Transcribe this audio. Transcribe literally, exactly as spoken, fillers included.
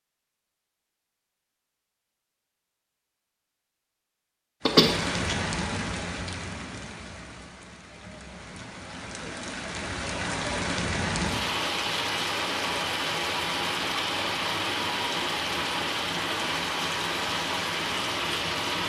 (no speech)